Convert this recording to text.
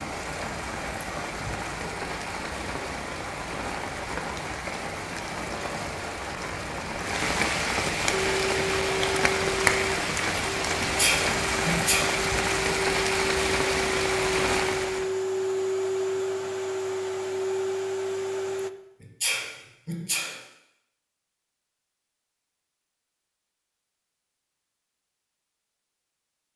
(no speech)